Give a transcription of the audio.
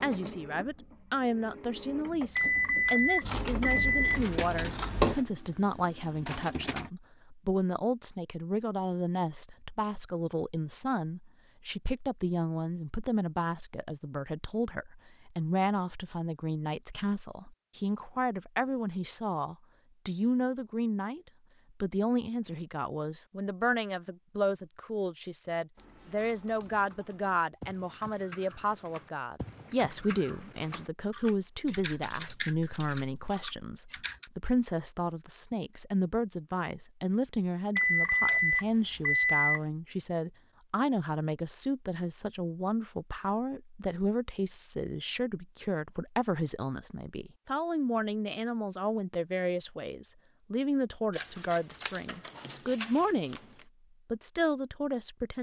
As you see, Rabbit, I am not thirsty in the least, and this is nicer than any water." The Princess did not like having to touch them, but when the old snake had wriggled out of the nest to bask a little in the sun, she picked up the young ones and put them in a basket as the bird had told her, and ran off to find the Green Knight's castle. He inquired of everyone he saw, "Do you know the Green Knight?" But the only answer he got was, "When the burning of the blows had cooled," she said, "there is no God but the God, and Mohammed is the apostle of God." "Yes, we do," answered the cook, who was too busy to ask the newcomer many questions. The princess thought of the snakes and the bird's advice, and lifting her head from the pots and pans she was scouring, she said, "I know how to make a soup that has such a wonderful power that whoever tastes it is sure to be cured, whatever his illness may be." Following morning, the animals all went their various ways, leaving the tortoise to guard the spring. "Good morning!" But still the tortoise pretended